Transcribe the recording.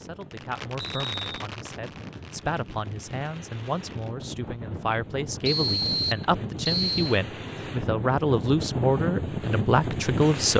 settled the cap more firmly upon his head, spat upon his hands, and once more stooping in the fireplace gave a leap, and up the chimney he went, with a rattle of loose mortar and a black trickle of soot.